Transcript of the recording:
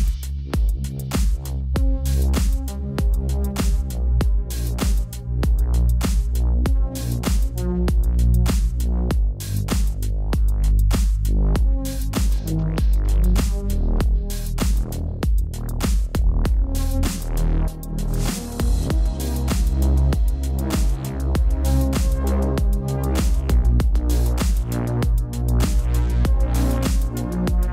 (no speech)